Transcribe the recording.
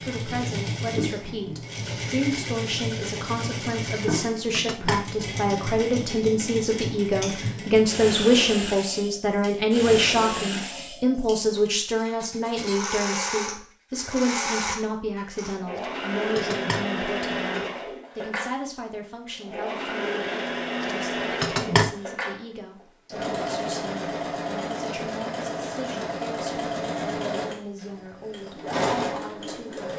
For the present, let us repeat: dream distortion is a consequence of the censorship practiced by accredited tendencies of the ego against those wish impulses that are in any way shocking, impulses which stir in us nightly during sleep. This coincidence cannot be accidental, nor is it of any import to them. They can satisfy their function without offending those secret tendencies of the ego. Some also say, and it has a tremendous excision irrespective of whether the woman is young or old, all too well.